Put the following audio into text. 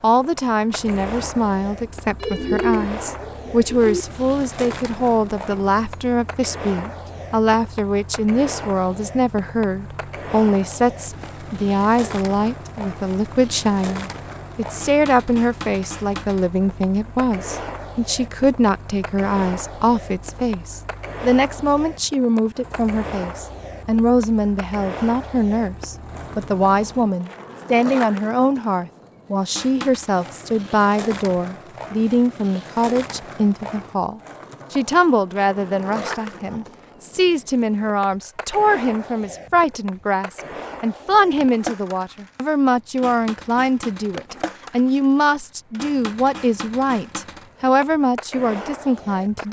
All the time she never smiled except with her eyes, which were as full as they could hold of the laughter of the spirit, a laughter which in this world is never heard, only sets the eyes alight with a liquid shining. It stared up in her face like the living thing it was, and she could not take her eyes off its face. The next moment she removed it from her face, and Rosamond beheld not her nurse, but the wise woman, standing on her own hearth, while she herself stood by the door leading from the cottage into the hall. She tumbled rather than rushed at him, seized him in her arms, tore him from his frightened grasp, and flung him into the water. However much you are inclined to do it, and you must do what is right, however much you are disinclined to